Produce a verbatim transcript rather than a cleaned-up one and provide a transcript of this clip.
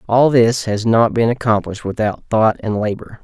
All this has not been accomplished without thought and labor.